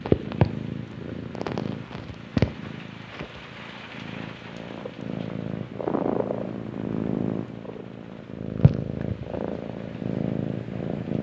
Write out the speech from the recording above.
(no speech)